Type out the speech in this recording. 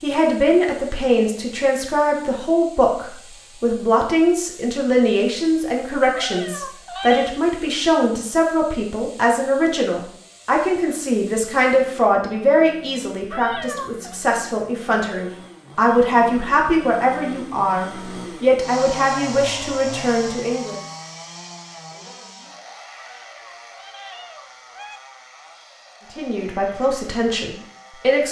He had been at the pains to transcribe the whole book, with blottings, interlineations, and corrections, that it might be shown to several people as an original. I can conceive this kind of fraud to be very easily practiced with successful effrontery. I would have you happy wherever you are, yet I would have you wish to return to England. Continued by close attention.